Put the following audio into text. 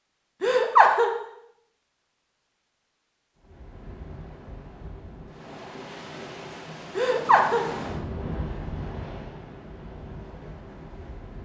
(no speech)